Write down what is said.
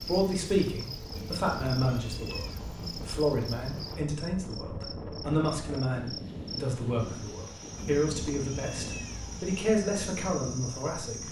Broadly speaking, the fat man manages the world, the florid man entertains the world, and the muscular man does the work of the world. He wants to be of the best, but he cares less for colour than the thoracic.